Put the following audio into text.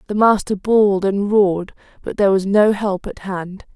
The master bawled and roared, but there was no help at hand.